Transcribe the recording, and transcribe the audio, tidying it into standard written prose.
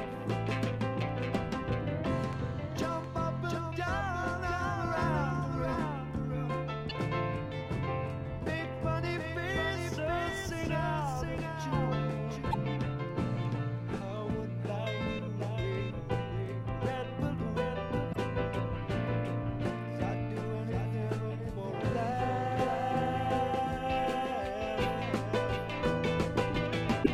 (no speech)